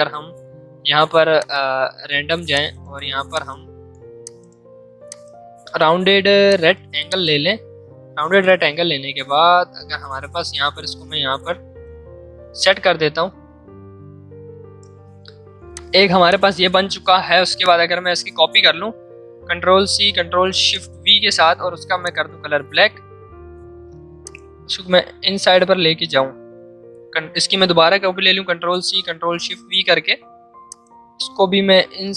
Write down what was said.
अगर हम यहाँ पर रैंडम जाएं और यहाँ पर हम राउंडेड रेड एंगल ले लें, राउंडेड रेड एंगल लेने के बाद अगर हमारे पास यहाँ पर, इसको मैं यहाँ पर सेट कर देता हूँ, एक हमारे पास ये बन चुका है। उसके बाद अगर मैं इसकी कॉपी कर लूँ Ctrl+C Ctrl+Shift+V के साथ और उसका मैं कर दूँ कलर ब्लैक, उसको मैं इन साइड पर लेके जाऊँ, इसकी मैं दोबारा कॉपी ले लूँ Ctrl+C Ctrl+Shift+V करके, इसको भी मैं इन